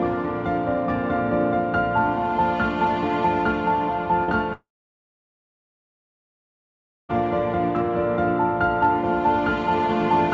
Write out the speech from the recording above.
(no speech)